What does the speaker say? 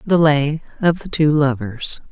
The Lay of the Two Lovers.